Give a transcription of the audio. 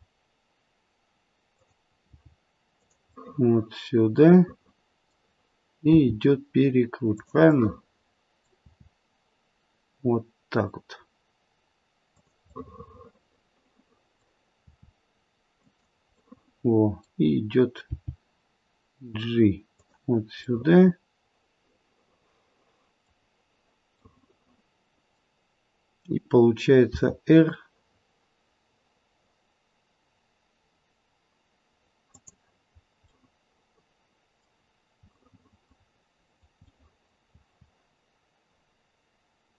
Вот сюда. И идет перекрут. Правильно? Вот так вот. О, и идет G. Вот сюда. И получается R.